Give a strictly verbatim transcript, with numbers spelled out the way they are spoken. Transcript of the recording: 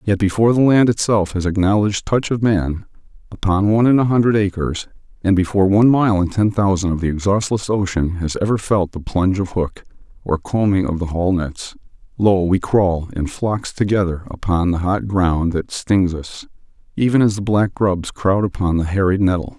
Yet before the land itself has acknowledged touch of man, upon one in a hundred acres, and before one mile in ten thousand of the exhaustless ocean has ever felt the plunge of hook, or combing of the haul nets, lo, we crawl in flocks together upon the hot ground that stings us, even as the black grubs crowd upon the harried nettle.